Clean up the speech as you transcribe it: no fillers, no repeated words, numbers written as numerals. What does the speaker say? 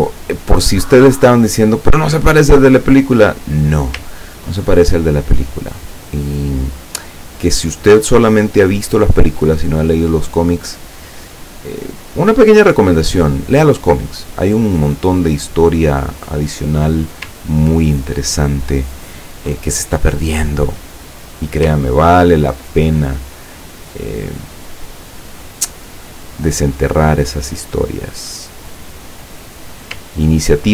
por si ustedes estaban diciendo, pero no se parece al de la película, no se parece al de la película. Y que si usted solamente ha visto las películas y no ha leído los cómics, una pequeña recomendación: lea los cómics. Hay un montón de historia adicional muy interesante que se está perdiendo, y créanme, vale la pena desenterrar esas historias. Iniciativa